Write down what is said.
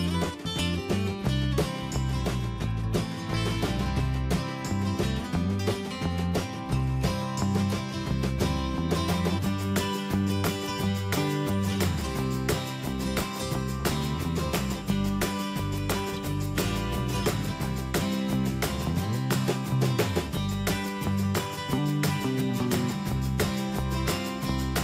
(no speech)